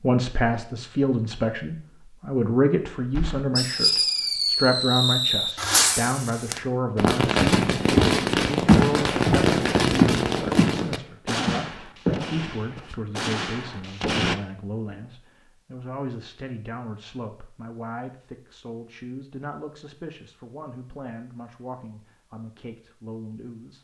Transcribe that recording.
Once past this field inspection, I would rig it for use under my shirt, strapped around my chest, down by the shore of the North Sea. Eastward, towards the Great Basin of the Atlantic lowlands, there was always a steady downward slope. My wide, thick-soled shoes did not look suspicious for one who planned much walking on the caked lowland ooze.